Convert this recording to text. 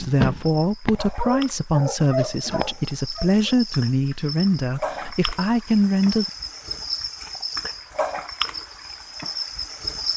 therefore put a price upon services which it is a pleasure to me to render, if I can render